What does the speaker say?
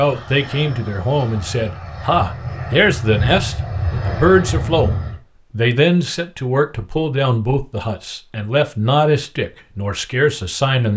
Oh, they came to their home and said, "Ha, there's the nest, but the birds have flown." They then set to work to pull down both the huts, and left not a stick, nor scarce a sign on